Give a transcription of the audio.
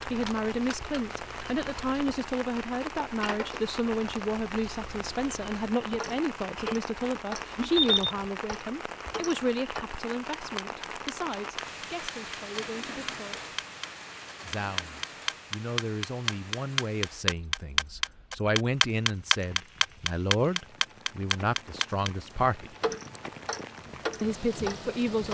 He had married a Miss Clint, and at the time Mrs. Tulliver had heard of that marriage the summer when she wore her blue satin spencer and had not yet any thoughts of Mr. Tulliver. She knew no harm of Wakem. It was really a capital investment. Besides, guess which way we're going to be caught. Zounds. You know there is only one way of saying things. So I went in and said, "My lord, we were not the strongest party." His pity, for evils